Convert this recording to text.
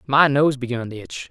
My nose begun to itch.